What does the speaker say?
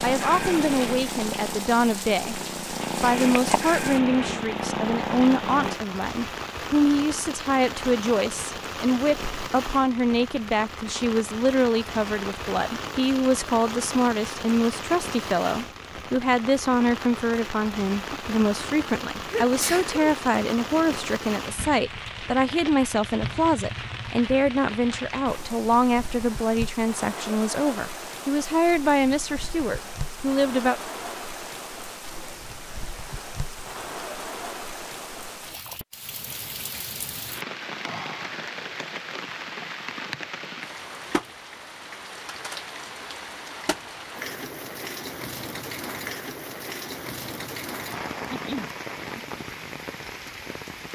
I have often been awakened at the dawn of day by the most heart-rending shrieks of an own aunt of mine, whom he used to tie up to a joist and whip upon her naked back till she was literally covered with blood. He who was called the smartest and most trusty fellow, who had this honor conferred upon him the most frequently. I was so terrified and horror-stricken at the sight that I hid myself in a closet, and dared not venture out till long after the bloody transaction was over. He was hired by a Mr. Stewart, who lived about...